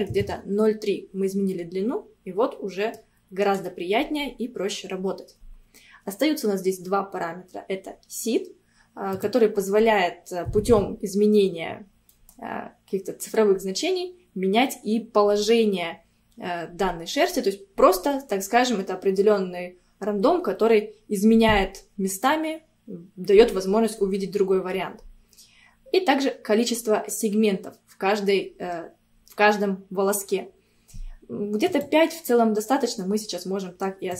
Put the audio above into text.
где-то 0,3 мы изменили длину, и вот уже гораздо приятнее и проще работать. Остаются у нас здесь два параметра. Это seed, который позволяет путем изменения каких-то цифровых значений менять и положение данной шерсти. То есть просто, так скажем, это определенный рандом, который изменяет местами, дает возможность увидеть другой вариант. И также количество сегментов в каждом волоске. Где-то 5 в целом достаточно, мы сейчас можем так и